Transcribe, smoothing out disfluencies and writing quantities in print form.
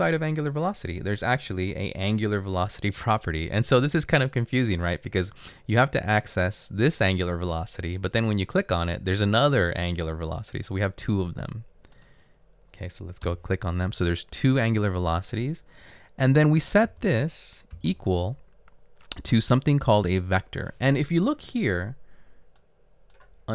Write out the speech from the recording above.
side of angular velocity. There's actually an angular velocity property. And so this is kind of confusing, right? Because you have to access this angular velocity, but then when you click on it, there's another angular velocity. So we have two of them. Okay, so let's go click on them. So there's two angular velocities. And then we set this equal to something called a vector. And if you look here,